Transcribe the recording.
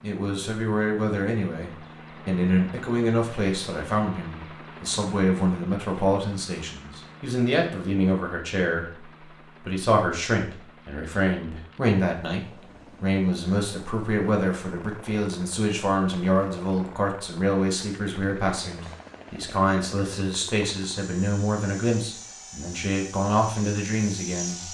It was February weather anyway, and in an echoing enough place that I found him, the subway of one of the metropolitan stations. He was in the act of leaning over her chair, but he saw her shrink and refrained. Rain that night. Rain was the most appropriate weather for the brickfields and sewage farms and yards of old carts and railway sleepers we were passing. These kind, solicitous faces had been no more than a glimpse, and then she had gone off into the dreams again.